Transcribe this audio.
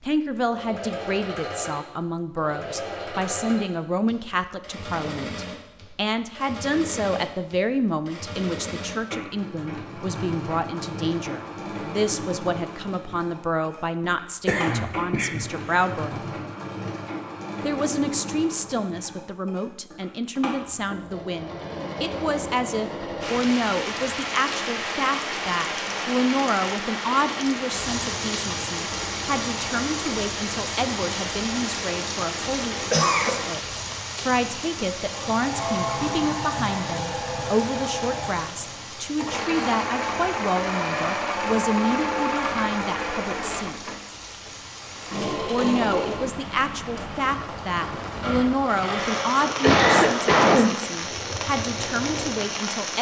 Tankerville had degraded itself among boroughs by sending a Roman Catholic to Parliament, and had done so at the very moment in which the Church of England was being brought into danger. This was what had come upon the borough by not sticking to honest Mr. Browborough. There was an extreme stillness with the remote and intermittent sound of the wind. It was as if, or no, it was the actual fact that Leonora, with an odd English sense of decency, had determined to wait until Edward had been in his grave for a full week to his hope. For I take it that Florence came creeping up behind them, over the short grass, to a tree that, I quite well remember, was immediately behind that public seat. Or no, it was the actual fact that Leonora, with an odd English sense of decency, had determined to wait until